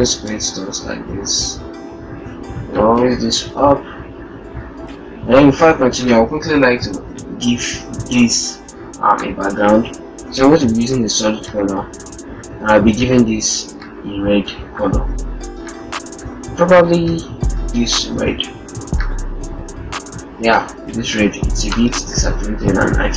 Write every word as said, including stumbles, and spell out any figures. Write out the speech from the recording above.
This means those like this. Roll this up. And before I continue, I would quickly like to give this um, a background. So I'm going to be using the solid color, and I'll be giving this a red color. Probably this red. Yeah, this red. It's a bit disappointing, and I